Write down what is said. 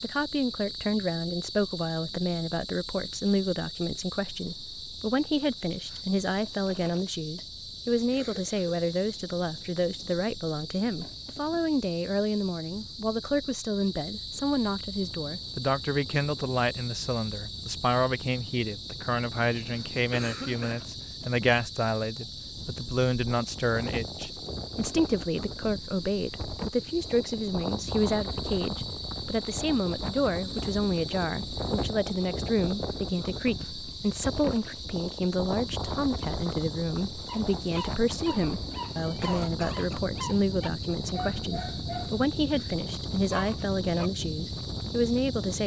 The copying clerk turned round and spoke a while with the man about the reports and legal documents in question, but when he had finished and his eye fell again on the shoes, he was unable to say whether those to the left or those to the right belonged to him. The following day, early in the morning, while the clerk was still in bed, someone knocked at his door. The doctor rekindled the light in the cylinder. The spiral became heated, the current of hydrogen came in a few minutes, and the gas dilated, but the balloon did not stir an inch. Instinctively, the clerk obeyed. With a few strokes of his wings, he was out of the cage, but at the same moment the door, which was only ajar, and which led to the next room, began to creak, and supple and creeping came the large tomcat into the room and began to pursue him. With the man about the reports and legal documents in question, but when he had finished and his eye fell again on the shoes, he was unable to say